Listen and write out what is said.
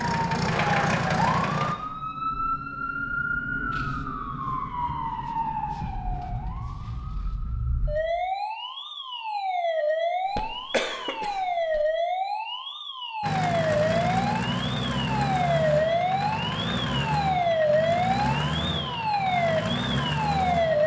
(no speech)